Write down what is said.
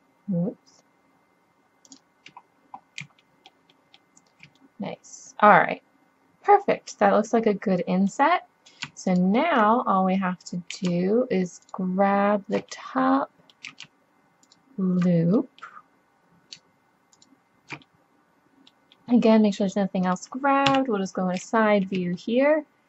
Whoops. Nice. Alright. Perfect. That looks like a good inset. So now all we have to do is grab the top loop. Again, make sure there's nothing else grabbed. We'll just go in a side view here.